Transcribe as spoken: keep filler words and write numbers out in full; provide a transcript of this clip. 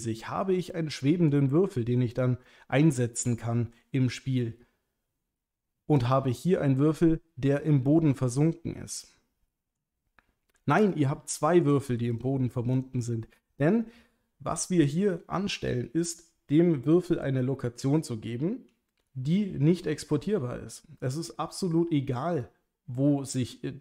Habe ich einen schwebenden Würfel, den ich dann einsetzen kann im Spiel? Und habe hier einen Würfel, der im Boden versunken ist? Nein, ihr habt zwei Würfel, die im Boden verbunden sind. Denn was wir hier anstellen, ist, dem Würfel eine Lokation zu geben, die nicht exportierbar ist. Es ist absolut egal, wo sich